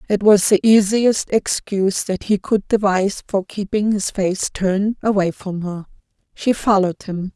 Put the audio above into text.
It was the easiest excuse that he could devise for keeping his face turned away from her. She followed him.